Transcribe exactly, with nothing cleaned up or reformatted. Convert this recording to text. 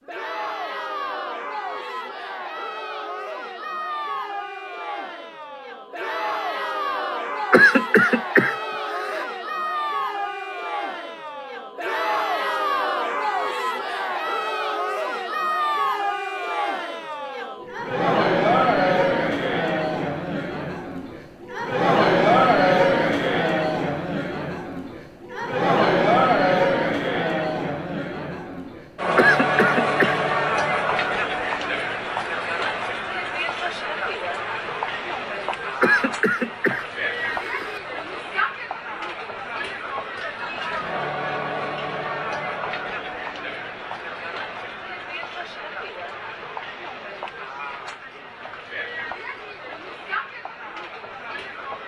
(no speech)